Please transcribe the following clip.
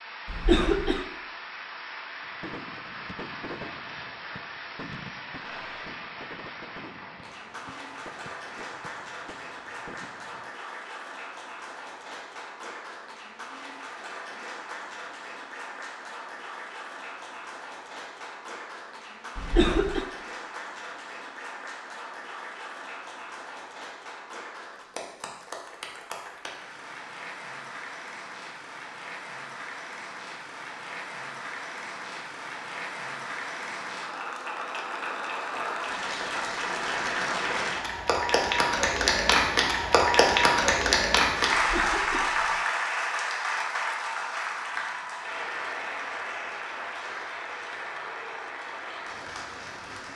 (no speech)